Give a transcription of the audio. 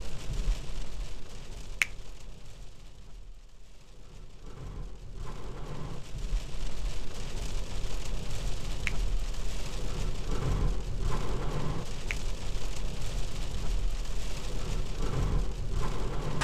(no speech)